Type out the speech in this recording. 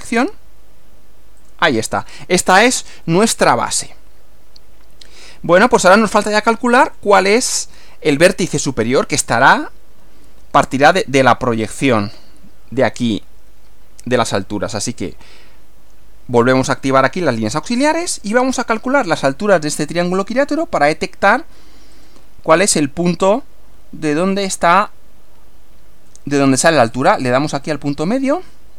acción. Ahí está. Esta es nuestra base. Bueno, pues ahora nos falta ya calcular cuál es el vértice superior que partirá de la proyección de aquí, de las alturas. Así que volvemos a activar aquí las líneas auxiliares y vamos a calcular las alturas de este triángulo equilátero para detectar cuál es el punto de donde sale la altura. Le damos aquí al punto medio